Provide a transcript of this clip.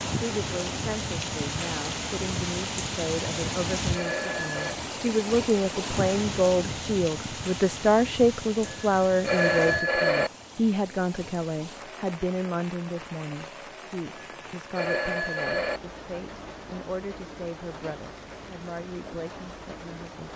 Physically senselessly now, sitting beneath the shade of an overhanging sycamore, she was looking at the plain gold shield with the star-shaped little flower engraved upon it. He had gone to Calais, had been in London this morning. He, the Scarlet Pimpernel, his fate, in order to save her brother. Had Marguerite Blakeney kept her husband